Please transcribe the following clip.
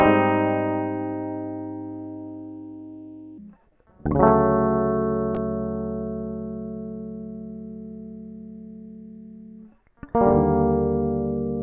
(no speech)